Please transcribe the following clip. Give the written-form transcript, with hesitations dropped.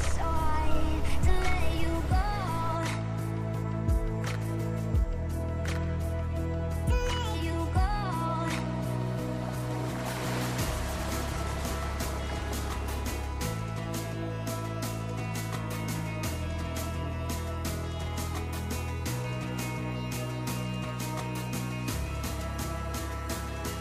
(no speech)